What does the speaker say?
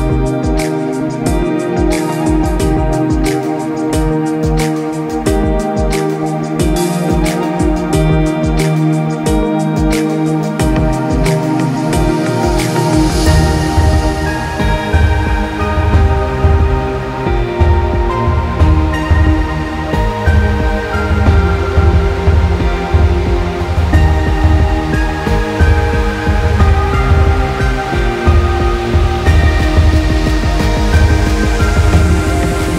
(no speech)